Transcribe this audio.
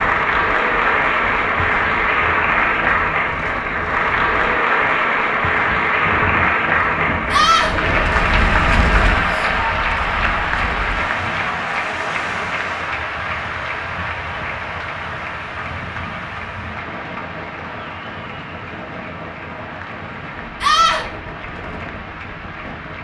(no speech)